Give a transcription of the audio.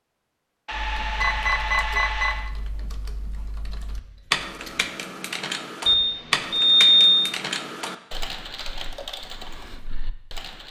(no speech)